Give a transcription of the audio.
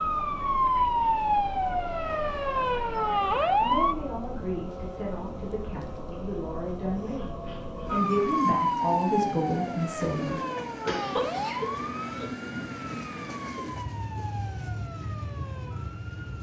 And they all agreed to set off to the castle of the Laura Dunray, and give him back all his gold and silver.